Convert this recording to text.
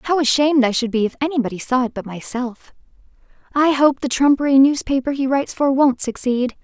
How ashamed I should be if anybody saw it but myself. I hope the trumpery newspaper he writes for won't succeed.